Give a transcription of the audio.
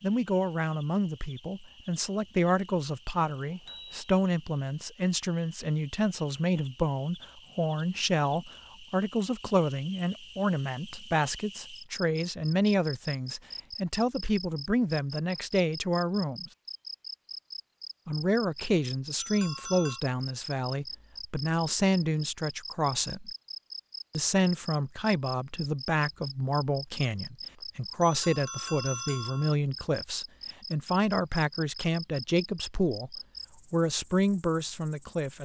Then we go around among the people and select the articles of pottery, stone implements, instruments, and utensils made of bone, horn, shell, articles of clothing and ornament, baskets, trays, and many other things, and tell the people to bring them the next day to our rooms. On rare occasions a stream flows down this valley, but now sand dunes stretch across it. Descend from Kaibab to the back of Marble Canyon and cross it at the foot of the Vermilion Cliffs, and find our packers camped at Jacob's Pool, where a spring bursts from the cliff